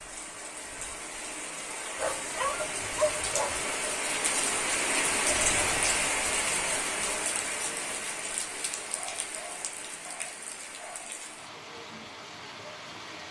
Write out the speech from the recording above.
(no speech)